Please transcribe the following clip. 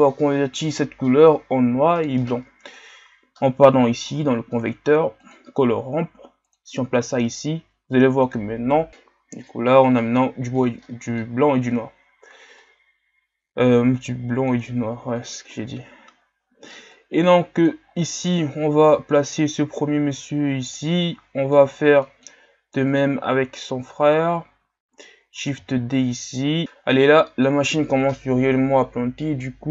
On va convertir cette couleur en noir et blanc. En partant ici dans le convecteur, color ramp. Si on place ça ici, vous allez voir que maintenant, du coup là, on a maintenant du blanc et du noir. Du blanc et du noir, ouais, c'est ce que j'ai dit. Et donc ici, on va placer ce premier monsieur ici. On va faire de même avec son frère. Shift D ici. Allez là, la machine commence réellement à planter. Du coup,